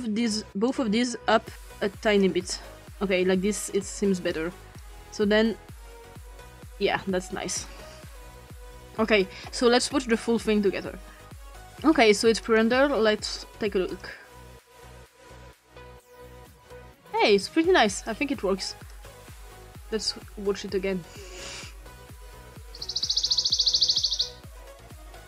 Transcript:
both of these up a tiny bit. Okay, like this it seems better. So then, yeah, that's nice. Okay, so let's put the full thing together. Okay, so it's pre-rendered, let's take a look. Hey, it's pretty nice, I think it works. Let's watch it again.